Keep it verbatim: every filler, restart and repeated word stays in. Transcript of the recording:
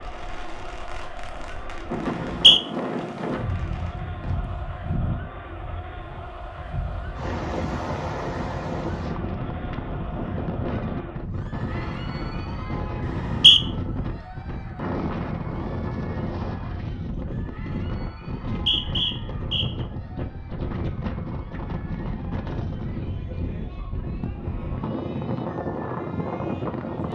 (no speech)